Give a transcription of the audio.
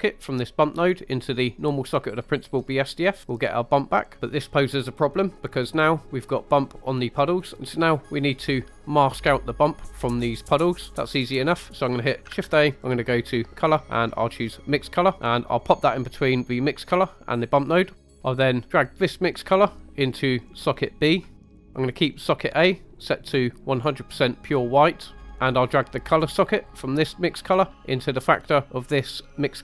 socket from this bump node into the normal socket of the principal BSDF, we'll get our bump back. But this poses a problem because now we've got bump on the puddles, and so now we need to mask out the bump from these puddles. That's easy enough. So I'm going to hit Shift A, I'm going to go to color, and I'll choose mix color, and I'll pop that in between the mix color and the bump node. I'll then drag this mix color into socket B. I'm going to keep socket A set to 100% pure white, and I'll drag the color socket from this mix color into the factor of this mix